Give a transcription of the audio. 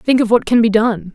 Think of what can be done.